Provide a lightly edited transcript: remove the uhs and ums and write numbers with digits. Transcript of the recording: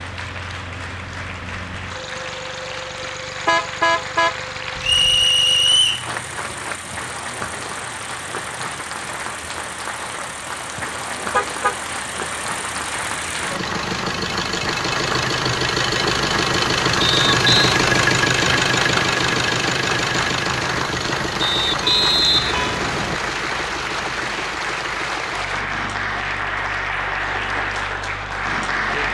(no speech)